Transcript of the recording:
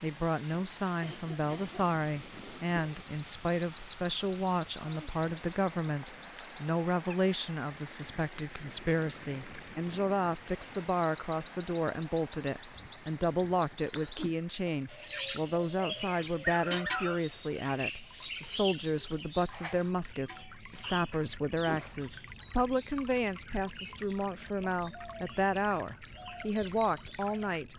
They brought no sign from Baldassarre, and, in spite of special watch on the part of the government, no revelation of the suspected conspiracy. Enjolras fixed the bar across the door and bolted it, and double locked it with key and chain, while those outside were battering furiously at it, the soldiers with the butts of their muskets, the sappers with their axes. A public conveyance passes through Montfermeil at that hour. He had walked all night